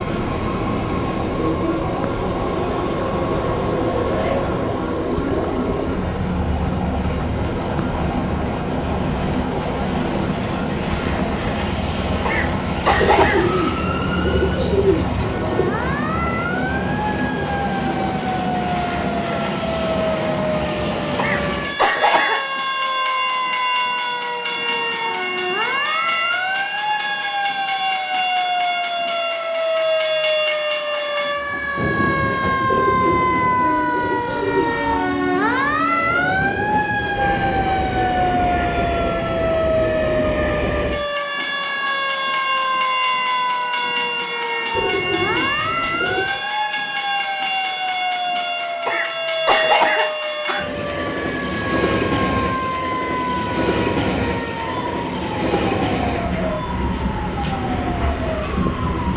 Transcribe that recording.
(no speech)